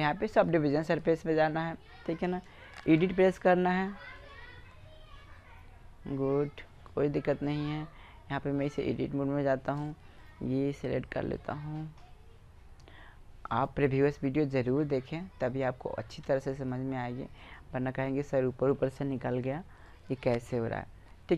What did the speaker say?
यहाँ पे sub division surface पे जाना है, ठीक है ना, एडिट प्रेस करना है। गुड, कोई दिक्कत नहीं है। यहाँ पे मैं इसे एडिट मोड में जाता हूँ, ये सिलेक्ट कर लेता हूँ। आप प्रीवियस वीडियो ज़रूर देखें, तभी आपको अच्छी तरह से समझ में आएगी, वरना कहेंगे सर ऊपर ऊपर से निकल गया, ये कैसे हो रहा है।